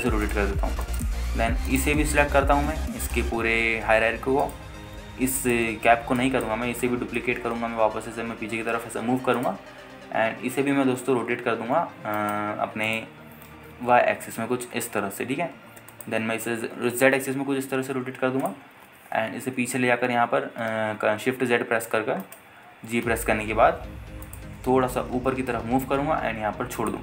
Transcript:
से रोटेट कर देता हूँ। देन इसे भी सिलेक्ट करता हूँ मैं, इसके पूरे हायरार्की को, इस कैप को नहीं करूँगा मैं, इसे भी डुप्लीकेट करूँगा मैं, वापस इसे मैं पीछे की तरफ ऐसे मूव करूँगा एंड इसे भी मैं दोस्तों रोटेट कर दूँगा अपने वाई एक्सिस में कुछ इस तरह से, ठीक है। देन मैं इसे जेड एक्सिस में कुछ इस तरह से रोटेट कर दूँगा एंड इसे पीछे ले जाकर यहाँ पर शिफ्ट जेड प्रेस कर जी प्रेस करने के बाद थोड़ा सा ऊपर की तरफ मूव करूँगा एंड यहाँ पर छोड़ दूँगा,